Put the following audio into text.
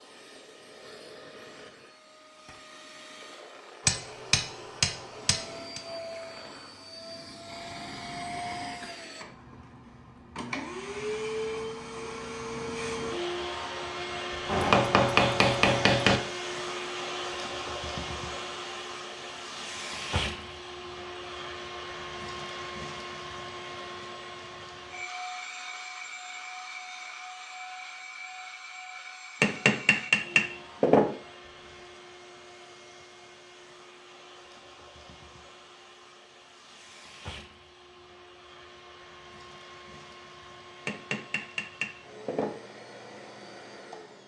(no speech)